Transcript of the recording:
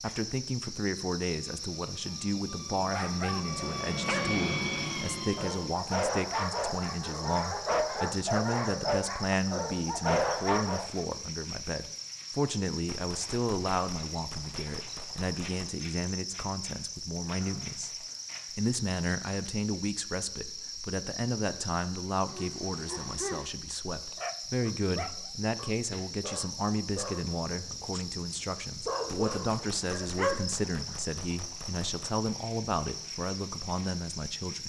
After thinking for 3 or 4 days as to what I should do with the bar I had made into an edged tool, as thick as a walking stick and 20 inches long, I determined that the best plan would be to make a hole in the floor under my bed. Fortunately, I was still allowed my walk in the garret, and I began to examine its contents with more minuteness. In this manner, I obtained a week's respite, but at the end of that time, the lout gave orders that my cell should be swept. Very good. In that case, I will get you some army biscuit and water, according to instructions. But what the doctor says is worth considering, said he, and I shall tell them all about it, for I look upon them as my children.